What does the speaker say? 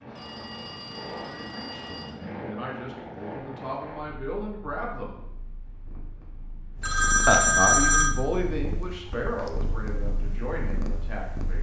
And I just go to the top of my bill and grab them. Not even Bully the English Sparrow was brave enough to join him in the attack of Big